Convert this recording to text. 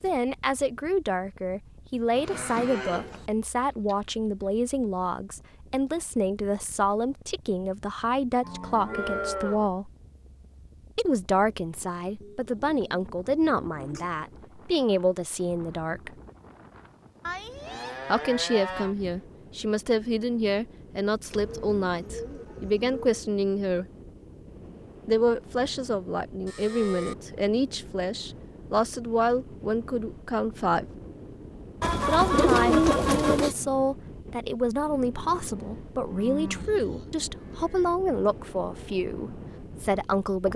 Then, as it grew darker, he laid aside the book and sat watching the blazing logs and listening to the solemn ticking of the high Dutch clock against the wall. It was dark inside, but the bunny uncle did not mind that, being able to see in the dark. How can she have come here? She must have hidden here and not slept all night. He began questioning her. There were flashes of lightning every minute, and each flash lasted while one could count 5. But all the time, he knew in his soul that it was not only possible, but really true. Just hop along and look for a few, said Uncle Wiggily.